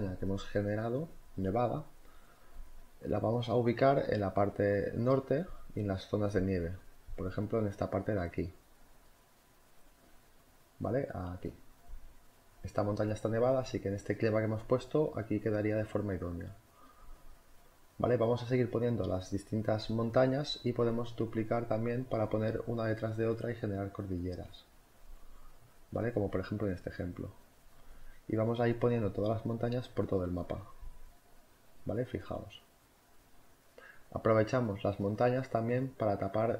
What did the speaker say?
que hemos generado, nevada, la vamos a ubicar en la parte norte y en las zonas de nieve. Por ejemplo, en esta parte de aquí. ¿Vale? Aquí. Esta montaña está nevada, así que en este clima que hemos puesto, aquí quedaría de forma idónea. ¿Vale? Vamos a seguir poniendo las distintas montañas y podemos duplicar también para poner una detrás de otra y generar cordilleras. ¿Vale? Como por ejemplo en este ejemplo. Y vamos a ir poniendo todas las montañas por todo el mapa. ¿Vale? Fijaos. Aprovechamos las montañas también para tapar